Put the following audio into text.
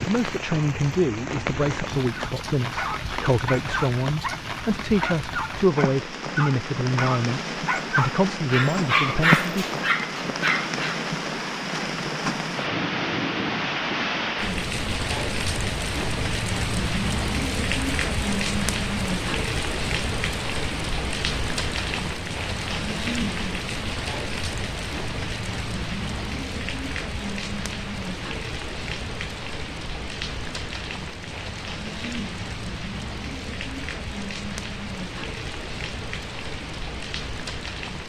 The most that training can do is to brace up the weak spots in us, cultivate the strong ones, and to teach us to avoid inimitable environments, and to constantly remind us of the penalties.